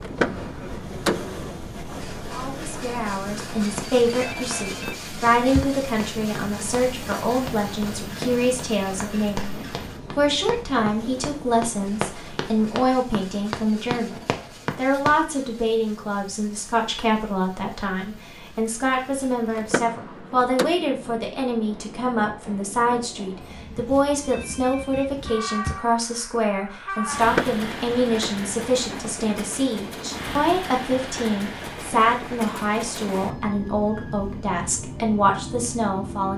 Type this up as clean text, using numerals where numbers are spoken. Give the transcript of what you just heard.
All his spare hours in his favorite pursuit, riding through the country on a search for old legends or curious tales of neighborhood. For a short time, he took lessons in oil painting from a German. There were lots of debating clubs in the Scotch capital at that time, and Scott was a member of several. While they waited for the enemy to come up from the side street, the boys built snow fortifications across the square and stocked them with ammunition sufficient to stand a siege. Wyatt of 15 sat in a high stool at an old oak desk and watched the snow falling